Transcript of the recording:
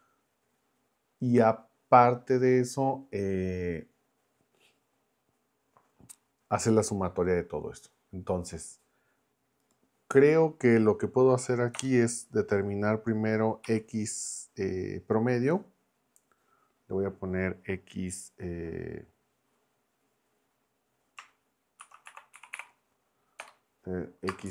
Y aparte de eso, hacer la sumatoria de todo esto. Entonces, creo que lo que puedo hacer aquí es determinar primero X promedio. Le voy a poner X